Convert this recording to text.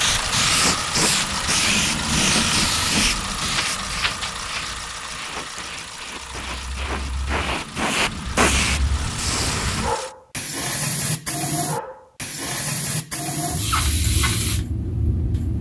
(no speech)